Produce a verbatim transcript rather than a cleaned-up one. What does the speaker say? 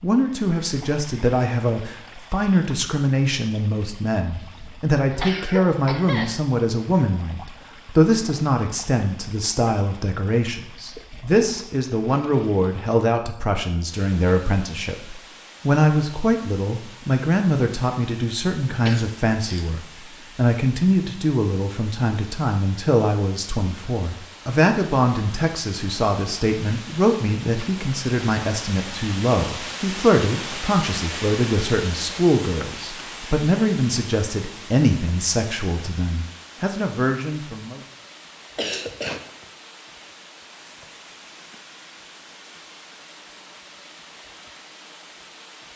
One or two have suggested that I have a finer discrimination than most men, and that I take care of my room somewhat as a woman might, though this does not extend to the style of decorations. This is the one reward held out to Prussians during their apprenticeship. When I was quite little, my grandmother taught me to do certain kinds of fancy work, and I continued to do a little from time to time until I was twenty-four. A vagabond in Texas who saw this statement wrote me that he considered my estimate too low. He flirted, consciously flirted with certain schoolgirls, but never even suggested anything sexual to them. Has an aversion for most...